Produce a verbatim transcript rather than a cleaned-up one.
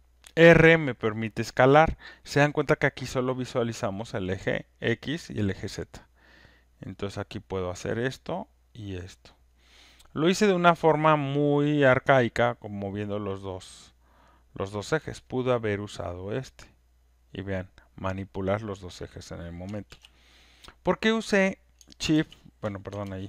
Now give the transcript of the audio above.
R me permite escalar. Se dan cuenta que aquí solo visualizamos el eje X y el eje Z. Entonces aquí puedo hacer esto y esto. Lo hice de una forma muy arcaica, como moviendo los dos, los dos ejes. Pude haber usado este. Y vean, manipular los dos ejes en el momento. ¿Por qué usé Shift? Bueno, perdón ahí.